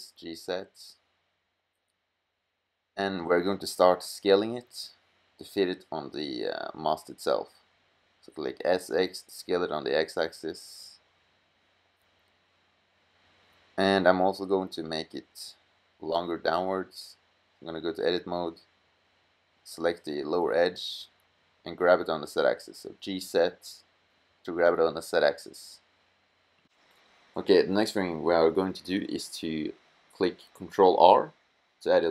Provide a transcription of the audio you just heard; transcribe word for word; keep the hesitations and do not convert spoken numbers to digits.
G set, and we're going to start scaling it to fit it on the uh, mast itself. So click S X to scale it on the x-axis, and I'm also going to make it longer downwards. I'm going to go to edit mode, select the lower edge, and grab it on the z-axis. So G set to grab it on the z-axis. Okay, the next thing we are going to do is to click control R to add a